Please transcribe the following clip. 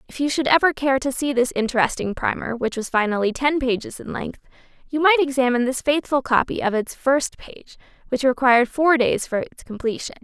If you should ever care to see this interesting primer, which was finally 10 pages in length, you might examine this faithful copy of its first page, which required 4 days for its completion.